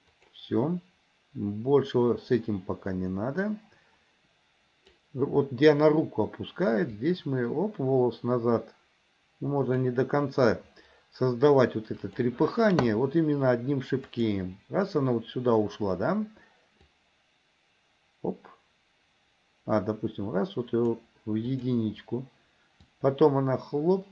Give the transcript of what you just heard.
Все. Большего с этим пока не надо. Вот где она руку опускает, здесь мы волос назад. Можно не до конца создавать вот это трепыхание. Вот именно одним шипкеем. Раз она вот сюда ушла, да? Оп. Допустим, раз вот ее в единичку. Потом она хлоп.